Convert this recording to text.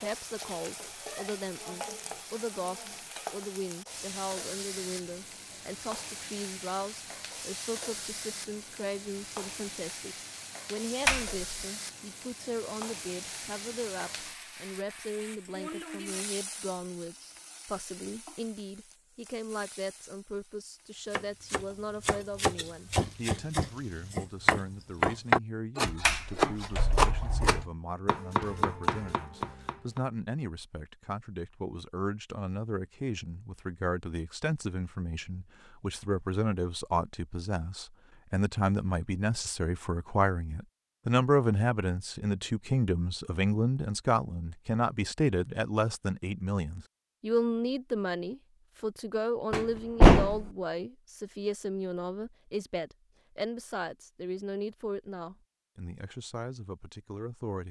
Perhaps the cold, or the dampness, or the dark, or the wind that howled under the window and tossed the trees roused a sort of persistent craving for the fantastic. When he had undressed her, he put her on the bed, covered her up, and wrapped her in the blanket from her head downwards. Possibly, indeed, he came like that on purpose to show that he was not afraid of anyone. The attentive reader will discern that the reasoning here used to prove the sufficiency of a moderate number of representatives does not in any respect contradict what was urged on another occasion with regard to the extensive information which the representatives ought to possess, and the time that might be necessary for acquiring it. The number of inhabitants in the two kingdoms of England and Scotland cannot be stated at less than 8 millions. You will need the money, for to go on living in the old way, Sophia Semyonovna, is bad, and besides, there is no need for it now. In the exercise of a particular authority,